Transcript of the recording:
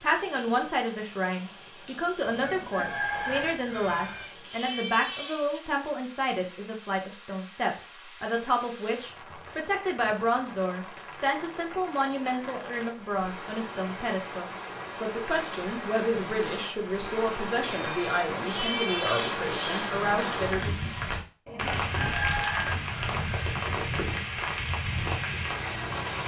Passing on one side of the shrine, you come to another court, cleaner than the last, and at the back of the little temple inside it is a flight of stone steps, at the top of which, protected by a bronze door, stands a simple monumental urn of bronze on a stone pedestal. But the question whether the British should restore possession of the island pending the arbitration aroused bitter discontent.